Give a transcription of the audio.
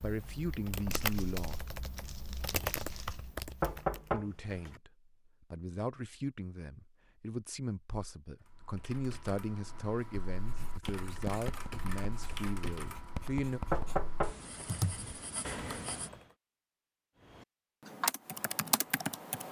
by refuting these new laws. Retained, but without refuting them, it would seem impossible to continue studying historic events as the result of man's free will. Do you know?